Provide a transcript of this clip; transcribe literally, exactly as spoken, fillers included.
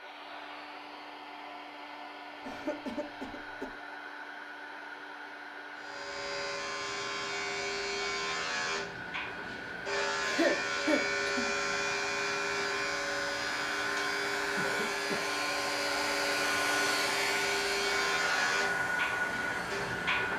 (no speech)